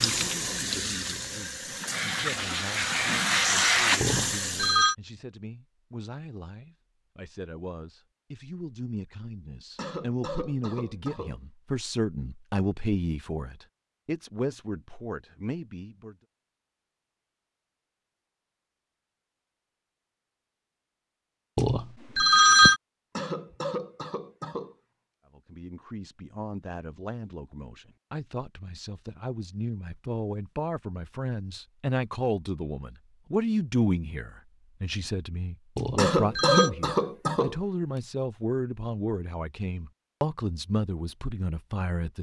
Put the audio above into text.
And she said to me, "Was I alive?" I said I was. "If you will do me a kindness, and will put me in a way to get him, for certain I will pay ye for it." It's westward port, maybe Bordeaux. Travel can be increased beyond that of land locomotion. I thought to myself that I was near my foe and far from my friends, and I called to the woman, "What are you doing here?" And she said to me, "What brought you here?" I told her myself word upon word how I came. Auckland's mother was putting on a fire at the